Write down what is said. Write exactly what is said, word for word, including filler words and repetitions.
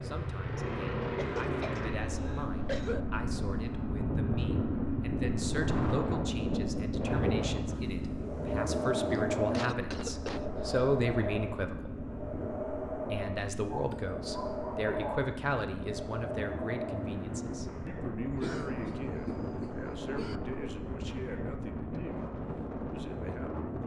Sometimes, again, I think of it as mind. I sort it with the me, and then certain local changes and determinations in it pass for spiritual inhabitants, so they remain equivocal. And as the world goes, their equivocality is one of their great conveniences. Supernumerary again, yeah, several days in which he had nothing to do. Was in the habit